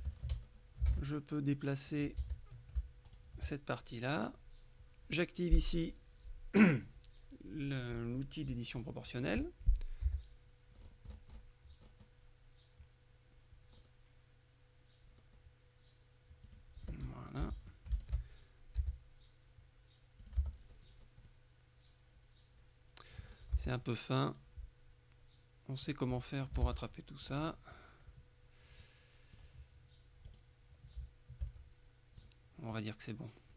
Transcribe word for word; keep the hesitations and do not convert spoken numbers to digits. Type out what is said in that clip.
je peux déplacer cette partie-là. J'active ici l'outil d'édition proportionnelle. Voilà. C'est un peu fin. On sait comment faire pour attraper tout ça. On va dire que c'est bon.